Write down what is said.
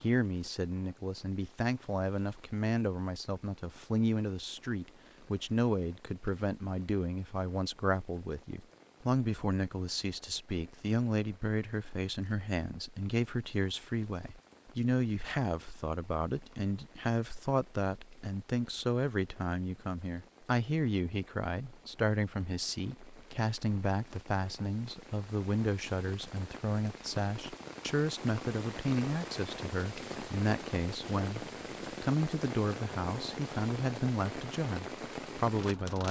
"Hear me," said Nicholas, "and be thankful I have enough command over myself not to fling you into the street, which no aid could prevent my doing if I once grappled with you." Long before Nicholas ceased to speak, the young lady buried her face in her hands, and gave her tears free way. "You know you have thought about it, and have thought that, and think so every time you come here." "I hear you," he cried, starting from his seat, casting back the fastenings of the window shutters, and throwing up the sash. "Surest method of obtaining access to her, in that case," when, coming to the door of the house, he found it had been left ajar, probably by the